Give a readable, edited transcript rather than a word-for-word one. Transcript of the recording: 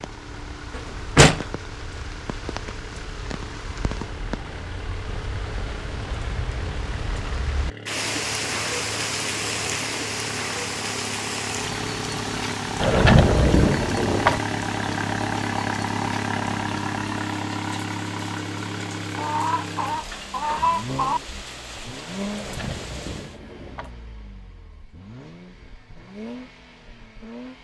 (no speech)